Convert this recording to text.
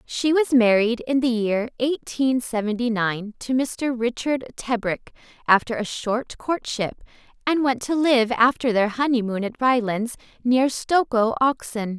She was married in the year 1879 to Mr. Richard Tebrick after a short courtship, and went to live after their honeymoon at Rylands near Stokoe, Oxon.